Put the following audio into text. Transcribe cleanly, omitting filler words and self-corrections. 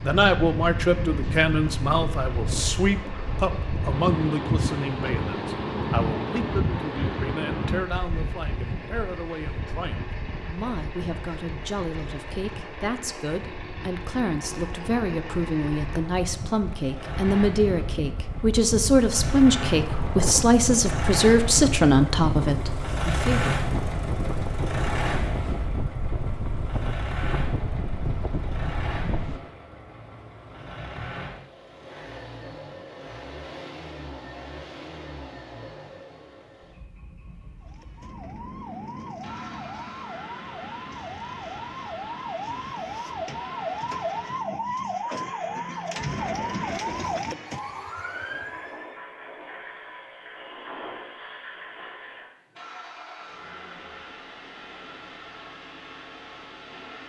Then I will march up to the cannon's mouth. I will sweep up among the glistening bayonets. I will leap into the arena and tear down the flag and bear it away in triumph. My, we have got a jolly lot of cake. That's good. And Clarence looked very approvingly at the nice plum cake and the Madeira cake, which is a sort of sponge cake with slices of preserved citron on top of it. My favorite.